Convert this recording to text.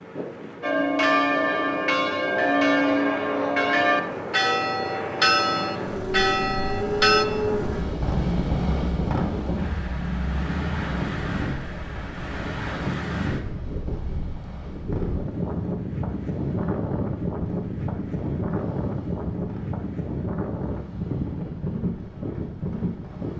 (no speech)